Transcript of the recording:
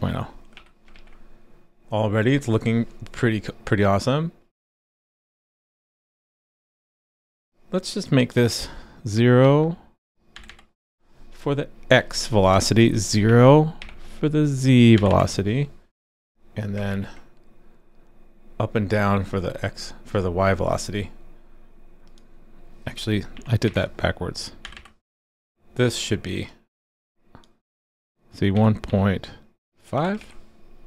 2.0. Already, it's looking pretty awesome. Let's just make this 0 for the x velocity, 0 for the z velocity, and then up and down for the x for the y velocity. Actually, I did that backwards. This should be, see, 1.5.